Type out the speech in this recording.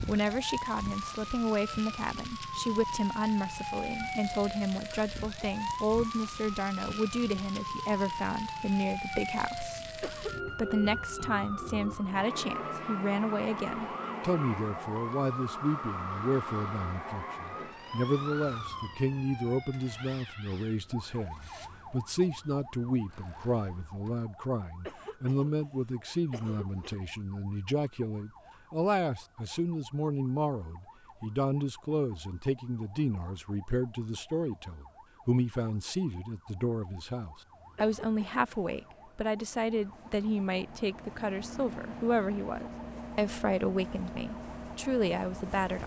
Whenever she caught him slipping away from the cabin, she whipped him unmercifully, and told him what dreadful thing old Mr. d'Arnault would do to him if he ever found him near the big house. But the next time Samson had a chance, he ran away again. Tell me, therefore, why this weeping, and wherefore my reflection? Nevertheless, the king neither opened his mouth nor raised his head, but ceased not to weep and cry with a loud crying, and lament with exceeding lamentation, and ejaculate, Alas! As soon as morning morrowed, he donned his clothes, and taking the dinars, repaired to the storyteller, whom he found seated at the door of his house. I was only half awake, but I decided that he might take the cutter's silver, whoever he was. A fright awakened me. Truly I was a battered